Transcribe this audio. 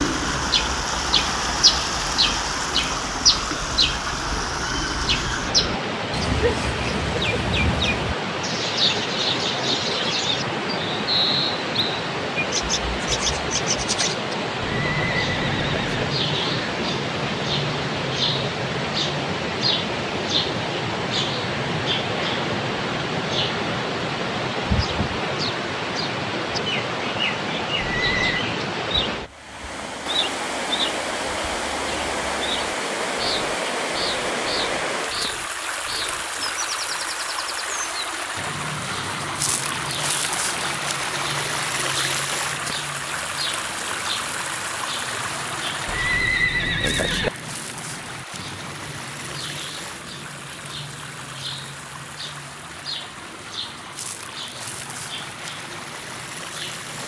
(no speech)